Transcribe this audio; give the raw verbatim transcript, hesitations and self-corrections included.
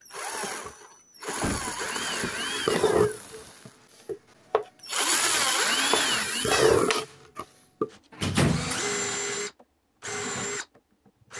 (no speech)